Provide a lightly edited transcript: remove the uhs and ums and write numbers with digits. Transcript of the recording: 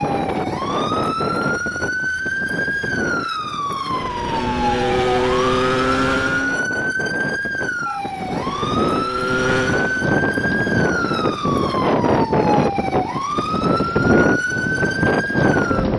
(no speech)